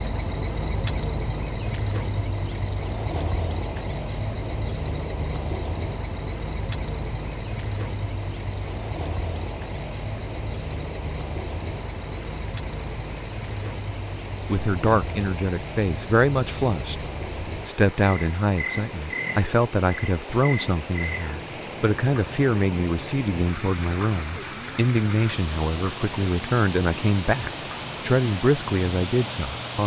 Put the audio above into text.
with her dark, energetic face very much flushed, stepped out in high excitement. I felt that I could have thrown something at her, but a kind of fear made me recede again toward my room. Indignation, however, quickly returned, and I came back, treading briskly as I did so.